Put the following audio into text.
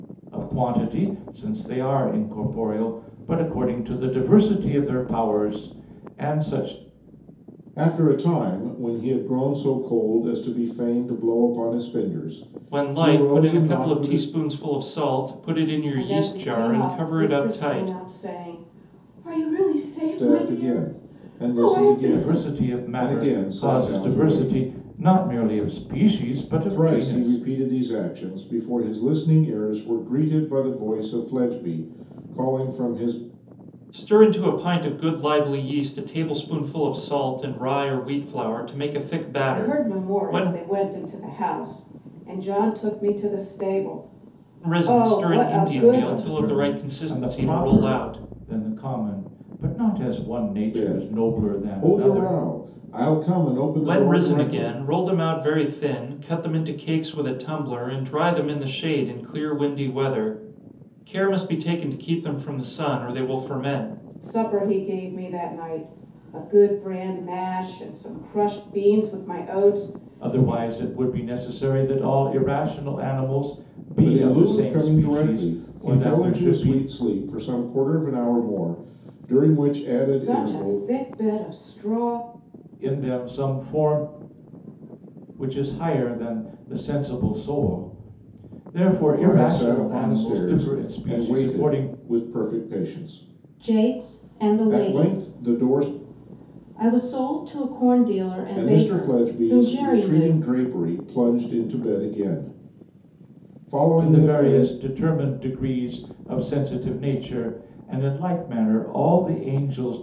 of quantity, since they are incorporeal, but according to the diversity of their powers, and such. After a time, when he had grown so cold as to be fain to blow upon his fingers, when light, put in a couple of teaspoonsful of salt, put it in your yeast jar, and cover it up tight. Saying, "Are you really safe, my dear?" And listened again. Diversity of matter causes diversity, not merely of species, but of genus. Thrice he repeated these actions before his listening ears were greeted by the voice of Fledgeby, calling from his... Stir into a pint of good lively yeast a tablespoonful of salt and rye or wheat flour to make a thick batter. I heard no more as they went into the house, and John took me to the stable. Resin, stir in Indian meal until of the right consistency to roll out. Than the common, but not as one nature is nobler than another. Hold your row. I'll come and open the door. When risen again, roll them out very thin, cut them into cakes with a tumbler, and dry them in the shade in clear windy weather. Care must be taken to keep them from the sun, or they will ferment. Supper he gave me that night, a good bran mash and some crushed beans with my oats. Otherwise it would be necessary that all irrational animals be of the same species, or that fell into a sweet sleep for some quarter of an hour more, during which added interval, such a thick bed of straw, in them some form which is higher than the sensible soul. Therefore, irrational animals differ in species according with perfect patience. Jakes and the lady. At length, the doors. I was sold to a corn dealer and baker, Mr. Fledgeby's retreating drapery plunged into bed again. Following the various determined degrees of sensitive nature, and in like manner, all the angels